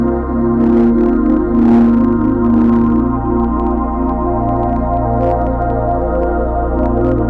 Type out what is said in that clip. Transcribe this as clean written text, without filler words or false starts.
(no speech)